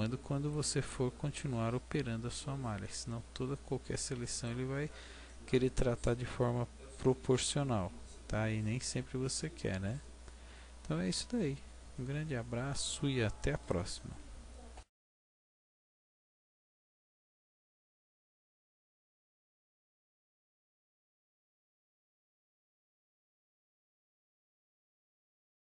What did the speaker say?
quando você for continuar operando a sua malha, senão qualquer seleção ele vai querer tratar de forma proporcional, tá? E nem sempre você quer, né? Então é isso daí. Um grande abraço e até a próxima.